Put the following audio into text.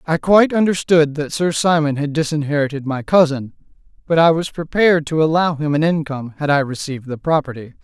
I quite understood that Sir Simon had disinherited my cousin, but I was prepared to allow him an income had I received the property.